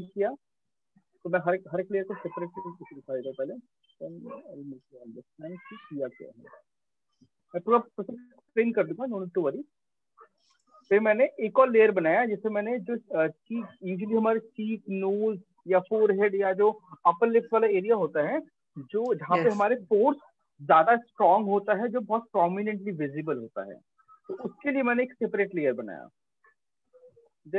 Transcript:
किया तो मैं हर एक लेयर को सेपरेटली कुछ दिखा देता पहले किया क्या है। मैं पूरा प्रोसेस एक्सप्लेन कर दूंगा, नो नीड टू वरी। फिर मैंने एक और लेयर बनाया जिससे मैंने जो चीक, यूजुअली हमारे चीक, नोज या फोरहेड या जो अपर लिप्स वाला एरिया होता है, जो जहाँ पे हमारे पोर्स ज्यादा स्ट्रॉन्ग होता है, जो बहुत प्रोमिनेंटली विजिबल होता है, तो उसके लिए मैंने एक सेपरेट लेयर बनाया।